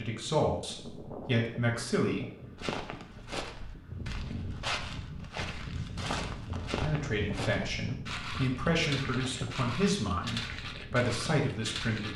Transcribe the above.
salts, yet maxilli penetrating fashion the impression produced upon his mind by the sight of this primitive